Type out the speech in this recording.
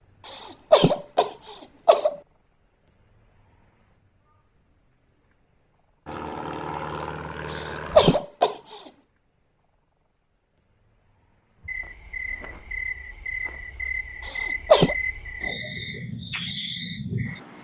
(no speech)